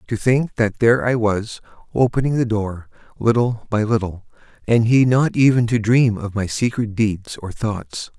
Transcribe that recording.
To think that there I was, opening the door, little by little, and he not even to dream of my secret deeds or thoughts.